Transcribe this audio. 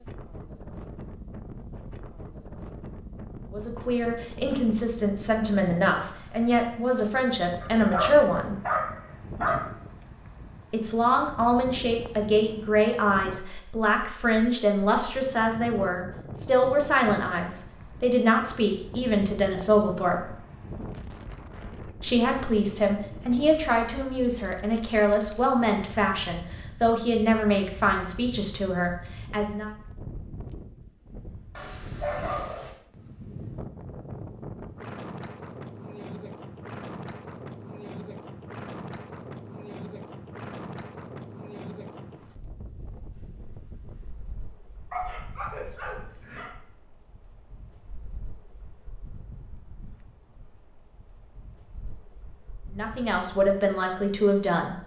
Was a queer, inconsistent sentiment enough, and yet was a friendship, and a mature one. Its long, almond-shaped, agate gray eyes, black-fringed and lustrous as they were, still were silent eyes. They did not speak, even to Denis Oglethorpe. She had pleased him, and he had tried to amuse her in a careless, well-meant fashion, though he had never made fine speeches to her, as not nothing else would have been likely to have done.